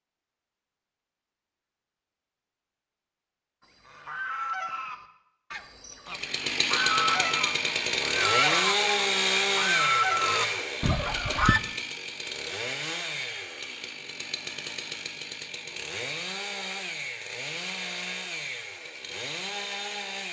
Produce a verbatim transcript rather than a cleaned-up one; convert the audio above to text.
(no speech)